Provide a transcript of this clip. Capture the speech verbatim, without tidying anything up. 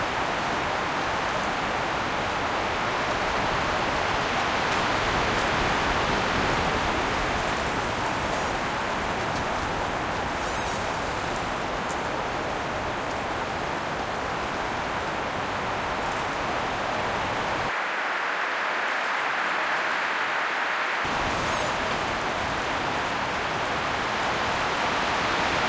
(no speech)